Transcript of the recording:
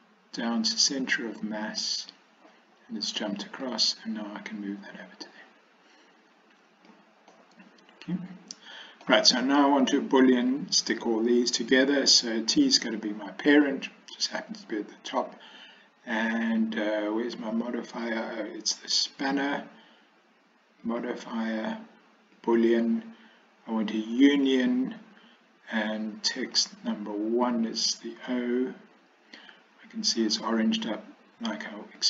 down to center of mass, and it's jumped across, and now I can move that over to there. Okay. Right, so now I want to Boolean stick all these together, so T is going to be my parent, just happens to be at the top, and where's my modifier? Oh, it's the spanner, modifier, Boolean. I want a union, and text number 1 is the O. I can see it's oranged up like I